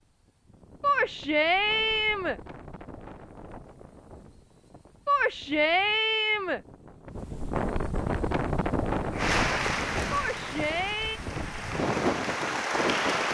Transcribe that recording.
For shame! For shame! For shame!